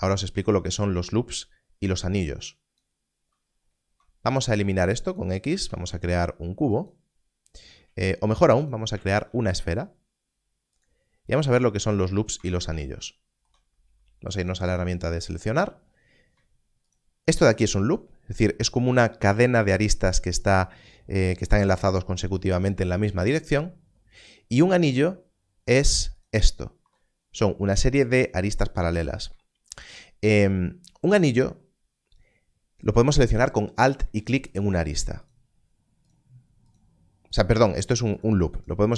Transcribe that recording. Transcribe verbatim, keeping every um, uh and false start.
Ahora os explico lo que son los loops y los anillos. Vamos a eliminar esto con X, vamos a crear un cubo, eh, o mejor aún, vamos a crear una esfera. Y vamos a ver lo que son los loops y los anillos. Vamos a irnos a la herramienta de seleccionar. Esto de aquí es un loop, es decir, es como una cadena de aristas que, está, eh, que están enlazados consecutivamente en la misma dirección. Y un anillo es esto, son una serie de aristas paralelas. Eh, un anillo lo podemos seleccionar con Alt y clic en una arista. O sea, perdón, esto es un, un loop, lo podemos